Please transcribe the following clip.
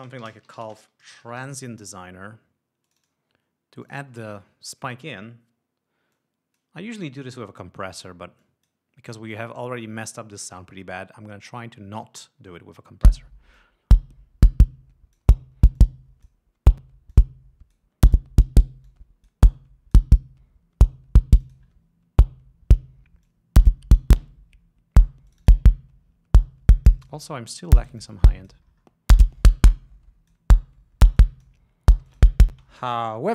something like a Calf transient designer to add the spike in. I usually do this with a compressor, but because we have already messed up this sound pretty bad, I'm going to try to not do it with a compressor. Also, I'm still lacking some high end. However,